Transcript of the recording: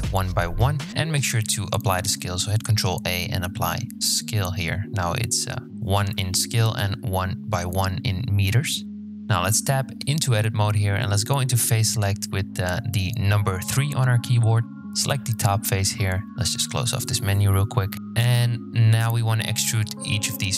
one by one and make sure to apply the scale. So hit Ctrl A and apply scale here. Now it's 1 in scale and 1 by 1 in meters. Now let's tap into edit mode here and let's go into face select with the number 3 on our keyboard. Select the top face here. Let's just close off this menu real quick. And now we want to extrude each of these